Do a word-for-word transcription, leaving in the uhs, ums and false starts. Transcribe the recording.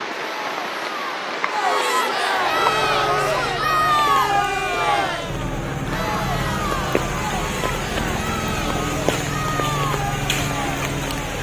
(no speech)